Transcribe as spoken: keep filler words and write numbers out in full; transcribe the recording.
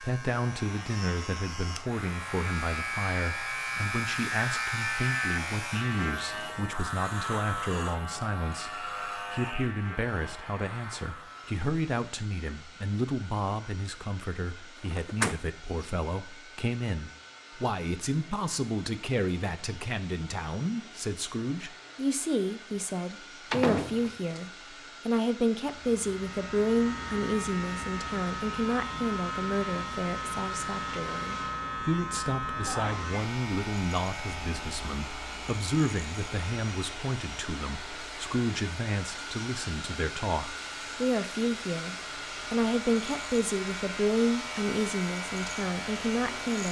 sat down to the dinner that had been hoarding for him by the fire, and when she asked him faintly what news, which was not until after a long silence, he appeared embarrassed how to answer. He hurried out to meet him, and little Bob and his comforter, he had need of it, poor fellow, came in. "Why, it's impossible to carry that to Camden Town," said Scrooge. "You see," he said, "we are few here, and I have been kept busy with a brewing uneasiness in town, and cannot handle the murder affair satisfactorily." Felix stopped beside one little knot of businessmen. Observing that the hand was pointed to them, Scrooge advanced to listen to their talk. "We are few here, and I have been kept busy with a brewing uneasiness in town, and cannot handle